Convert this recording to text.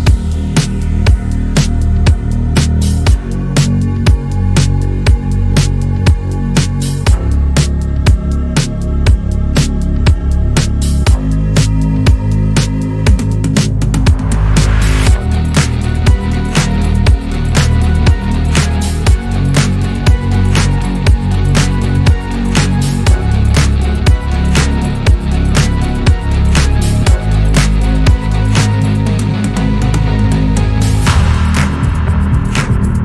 (no speech)